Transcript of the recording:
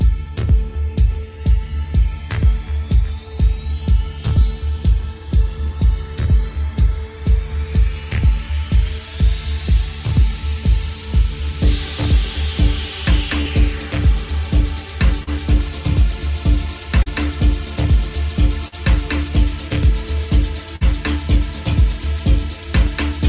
(no speech)